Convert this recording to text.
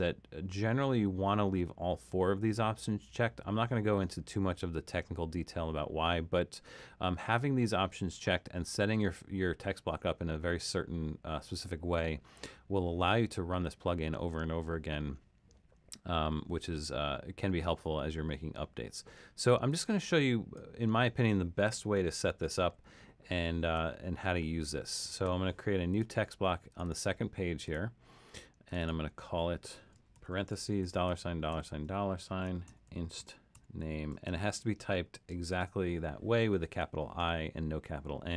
that generally you want to leave all 4 of these options checked. I'm not going to go into too much of the technical detail about why, but having these options checked and setting your text block up in a very certain specific way will allow you to run this plugin over and over again, which is can be helpful as you're making updates. So I'm just going to show you, in my opinion, the best way to set this up and how to use this. So I'm going to create a new text block on the second page here, and I'm going to call it parentheses $$, inst name, and it has to be typed exactly that way with a capital I and no capital N.